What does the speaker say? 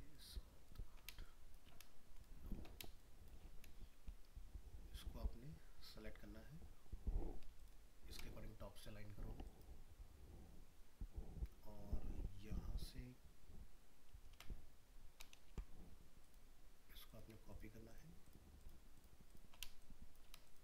इसको आपने सेलेक्ट करना है, इसके अकॉर्डिंग टॉप से लाइन करो और यहाँ से इसको आपने कॉपी करना है